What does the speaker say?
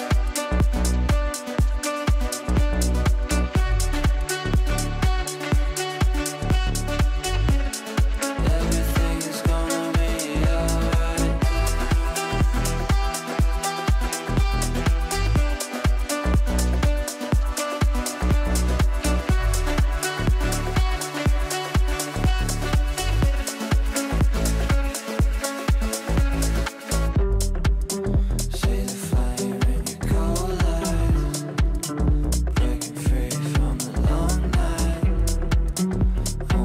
(no speech)